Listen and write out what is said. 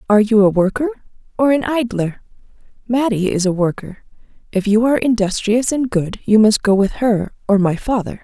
Are you a worker or an idler? Maddie is a worker. If you are industrious and good, you must go with her or my father.